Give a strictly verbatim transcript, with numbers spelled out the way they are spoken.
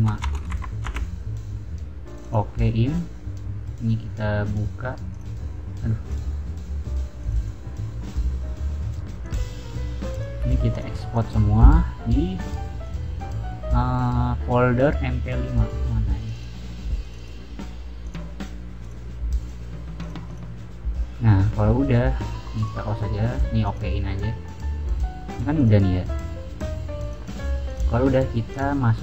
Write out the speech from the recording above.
okein. Ini kita buka. Aduh. Ini kita ekspor semua di uh, folder M P lima. Mana ini? Nah, kalau udah kita close aja. Ini okein aja. Kan udah nih ya. Kalau udah kita masuk